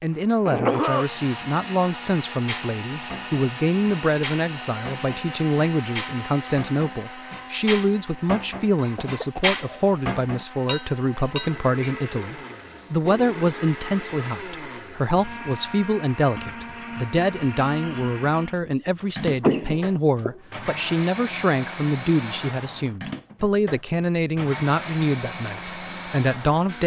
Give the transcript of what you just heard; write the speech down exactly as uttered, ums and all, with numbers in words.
And in a letter which I received not long since from this lady, who was gaining the bread of an exile by teaching languages in Constantinople, she alludes with much feeling to the support afforded by Miss Fuller to the Republican party in Italy. The weather was intensely hot. Her health was feeble and delicate. The dead and dying were around her in every stage of pain and horror, but she never shrank from the duty she had assumed. Happily the cannonading was not renewed that night, and at dawn of day